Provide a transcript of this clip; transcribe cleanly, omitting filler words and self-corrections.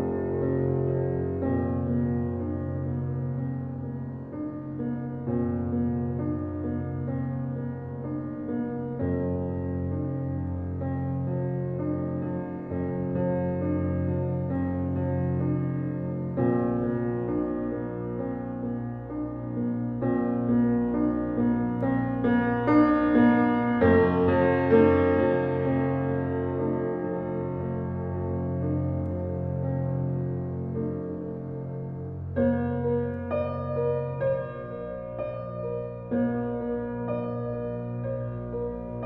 (no speech)